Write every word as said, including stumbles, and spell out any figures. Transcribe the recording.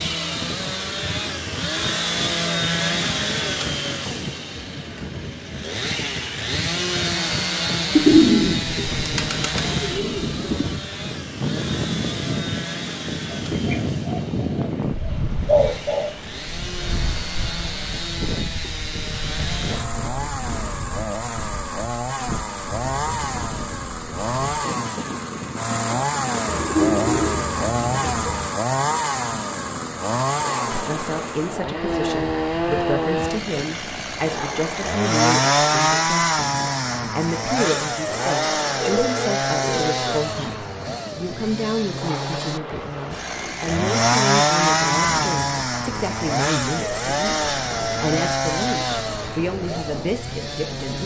myself in such a position, with reference to him, as would justify me in the question, and the fear, as he spoke, drew himself up to his full height. "You come down with me," continued the Earl, "and no time on the broad term, it's exactly nine minutes to each. And as for lunch, we only have a biscuit dipped in